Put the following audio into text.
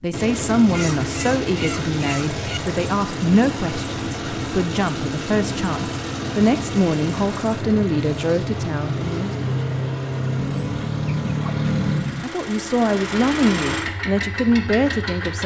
They say some women are so eager to be married that they ask no questions, but jump at the first chance. The next morning, Holcroft and Alida drove to town and went to the church. "I thought you saw I was loving you, and that you couldn't bear to think of